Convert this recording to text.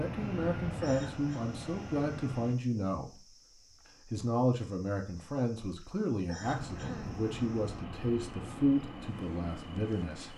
American friends whom I'm so glad to find you now. His knowledge of American friends was clearly an accident of which he was to taste the fruit to the last bitterness.